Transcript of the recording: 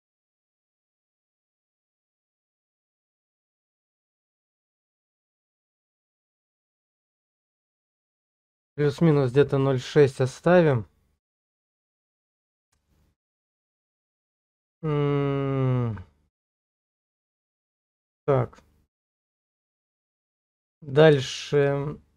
Плюс-минус где-то 0,6 оставим. Так. Дальше